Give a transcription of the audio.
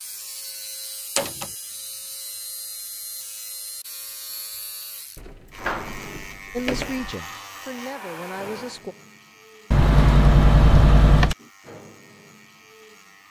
In this region, for never when I was a squaw.